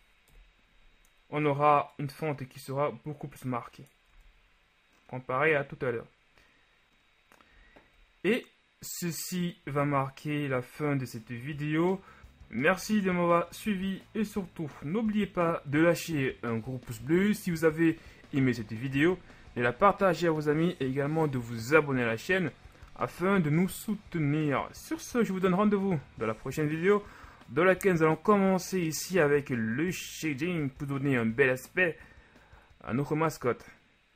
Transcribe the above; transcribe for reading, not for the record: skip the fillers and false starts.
on aura une fente qui sera beaucoup plus marquée, comparé à tout à l'heure. Et ceci va marquer la fin de cette vidéo. Merci de m'avoir suivi et surtout, n'oubliez pas de lâcher un gros pouce bleu si vous avez aimé cette vidéo, de la partager à vos amis et également de vous abonner à la chaîne afin de nous soutenir. Sur ce, je vous donne rendez-vous dans la prochaine vidéo dans laquelle nous allons commencer ici avec le shading pour donner un bel aspect à notre mascotte.